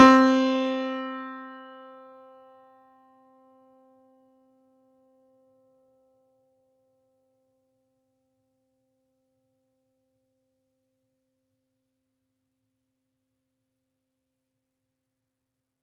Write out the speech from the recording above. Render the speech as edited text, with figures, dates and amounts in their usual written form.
(no speech)